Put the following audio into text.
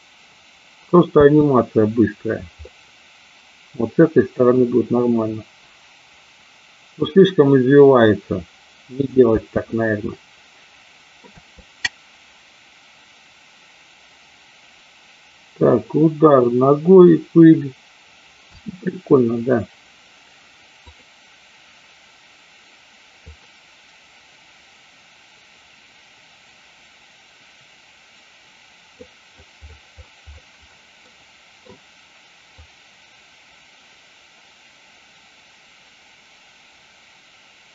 Просто анимация быстрая. Вот с этой стороны будет нормально. Но слишком извивается. Не делать так, наверное. Так, удар ногой, пыль. Прикольно, да.